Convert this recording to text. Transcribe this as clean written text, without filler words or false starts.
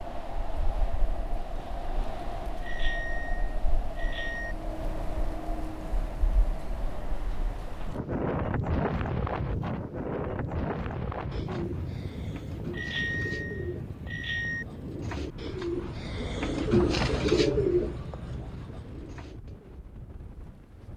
(no speech)